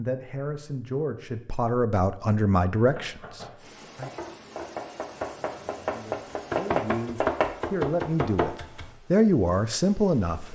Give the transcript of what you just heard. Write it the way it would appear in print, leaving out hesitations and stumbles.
that Harris and George should potter about under my directions. Here, let me do it. There you are, simple enough.